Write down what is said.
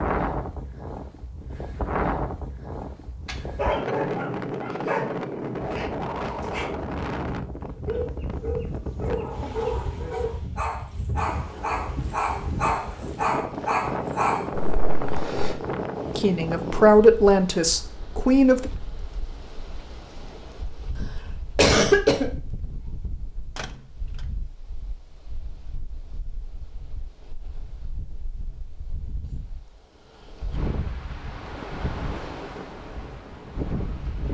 King of proud Atlantis, queen of the...